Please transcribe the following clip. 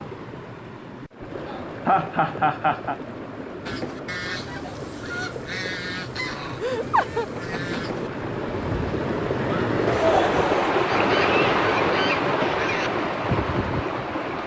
(no speech)